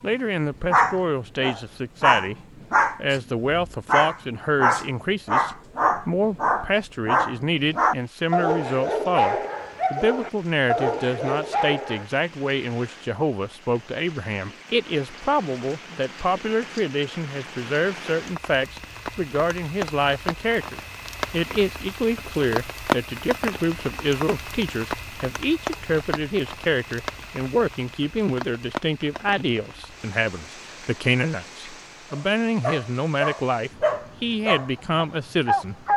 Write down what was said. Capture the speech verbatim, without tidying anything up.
Later in the pastoral stage of society, as the wealth of flocks and herds increases, more pasturage is needed and similar results follow. The biblical narrative does not state the exact way in which Jehovah spoke to Abraham. It is probable that popular tradition has preserved certain facts regarding his life and character. It is equally clear that the different groups of Israel's teachers have each interpreted his character and work in keeping with their distinctive ideals. Inhabitants, the Canaanites. Abandoning his nomadic life, he had become a citizen